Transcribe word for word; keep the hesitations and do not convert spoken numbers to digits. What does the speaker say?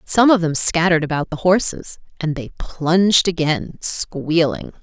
Some of them scattered about the horses, and they plunged again, squealing.